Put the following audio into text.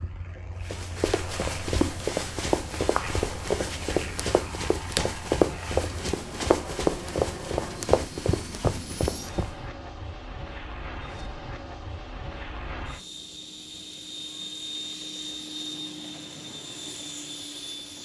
(no speech)